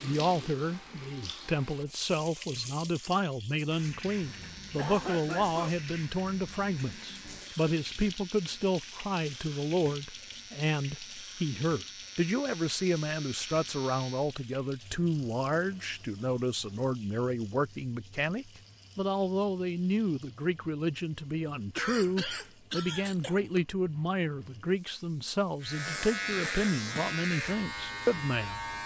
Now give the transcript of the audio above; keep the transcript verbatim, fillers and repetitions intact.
The altar, the temple itself, was now defiled, made unclean. The book of the law had been torn to fragments, but his people could still cry to the Lord, and he heard. Did you ever see a man who struts around altogether too large to notice an ordinary working mechanic? But although they knew the Greek religion to be untrue, they began greatly to admire the Greeks themselves and to take their opinion about many things. Good man!